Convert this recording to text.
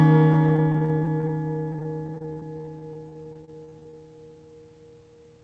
(no speech)